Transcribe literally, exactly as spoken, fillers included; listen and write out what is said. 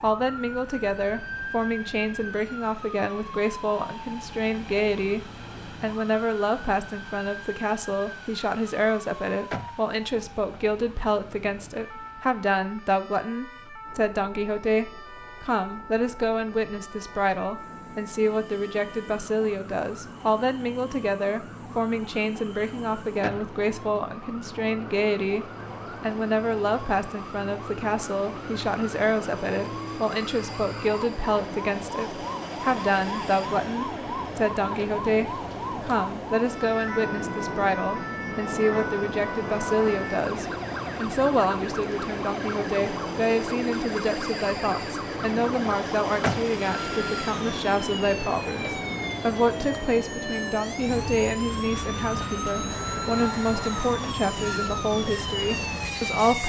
all then mingle together, forming chains and breaking off again with graceful, unconstrained gaiety, and whenever Love passed in front of the castle he shot his arrows up at it, while Interest poked gilded pellets against it. "Have done, thou glutton," said Don Quixote; "come, let us go and witness this bridal, and see what the rejected Basilio does." All then mingle together, forming chains and breaking off again with graceful, unconstrained gaiety, and whenever Love passed in front of the castle he shot his arrows up at it, while Interest poked gilded pellets against it. "Have done, thou glutton," said Don Quixote; "come, let us go and witness this bridal, and see what the rejected Basilio does." "And so well understood," returned Don Quixote, "that I have seen into the depths of thy thoughts, and know the mark thou art shooting at with the countless shafts of thy proverbs." Of what took place between Don Quixote and his niece and housekeeper, one of the most important chapters in the whole history, was all